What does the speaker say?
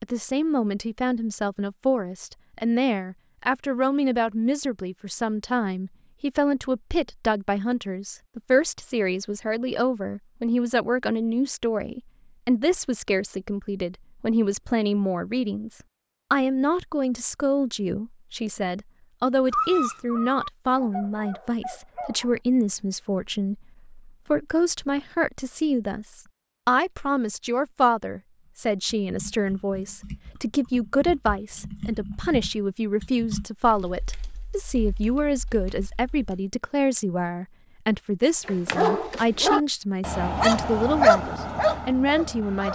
At the same moment he found himself in a forest, and there, after roaming about miserably for some time, he fell into a pit dug by hunters. The first series was hardly over when he was at work on a new story, and this was scarcely completed when he was planning more readings. "I am not going to scold you," she said, "although it is through not following my advice that you are in this misfortune, for it goes to my heart to see you thus. I promised your father," said she in a stern voice, "to give you good advice and to punish you if you refused to follow it, to see if you were as good as everybody declares you are, and for this reason I changed myself into the little rabbit and ran to you in my